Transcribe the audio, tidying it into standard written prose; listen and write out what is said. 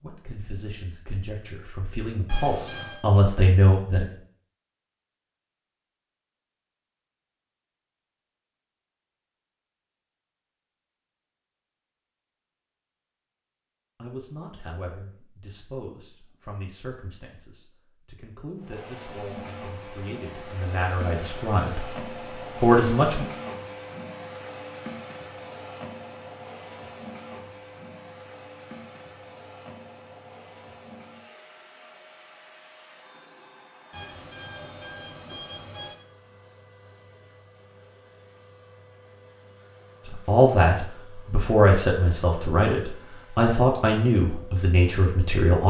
What can physicians conjecture from feeling the pulse, unless they know that I was not, however, disposed, from these circumstances, to conclude that this wall had been created in the manner I described, for it is much more all that, before I set myself to write it, I thought I knew of the nature of material